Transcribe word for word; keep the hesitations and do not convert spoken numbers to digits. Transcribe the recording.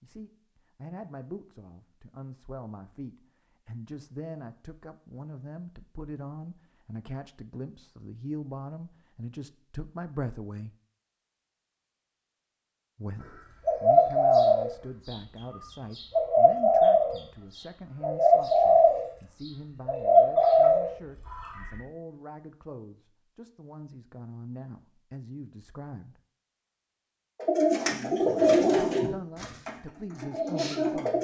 You see, I had had my boots off to unswell my feet, and just then I took up one of them to put it on, and I catched a glimpse of the heel bottom, and it just took my breath away. Well, when he come out, I stood back out of sight, and then tracked him to a second-hand slop shop and see him buy a red shiny shirt and some old ragged clothes, just the ones he's got on now, as you've described. Dunlap, to please his own body.